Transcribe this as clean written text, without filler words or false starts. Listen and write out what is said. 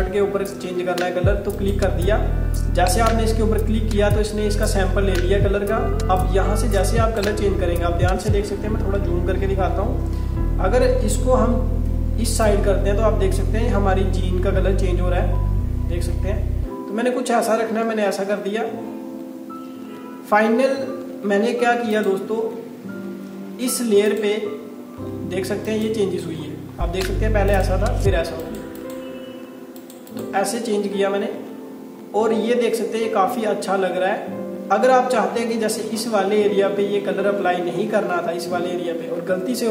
के ऊपर चेंज करना है कलर, तो क्लिक कर दिया। जैसे आपने इसके ऊपर क्लिक किया तो इसने इसका सैंपल ले लिया कलर का। अब यहाँ से जैसे आप कलर चेंज करेंगे, आप ध्यान से देख सकते हैं, मैं थोड़ा जूम करके दिखाता हूँ। अगर इसको हम इस साइड करते हैं तो आप देख सकते हैं हमारी जीन का कलर चेंज हो रहा है, देख सकते हैं। तो मैंने कुछ ऐसा रखना है, मैंने ऐसा कर दिया। फाइनल मैंने क्या किया दोस्तों, इस लेयर पे देख सकते हैं ये चेंजेस हुई है। आप देख सकते हैं पहले ऐसा था फिर ऐसा हो गया, तो ऐसे चेंज किया मैंने। और ये देख सकते हैं ये काफ़ी अच्छा लग रहा है। अगर आप चाहते हैं कि जैसे इस वाले एरिया पे ये कलर अप्लाई नहीं करना था, इस वाले एरिया पे, और गलती से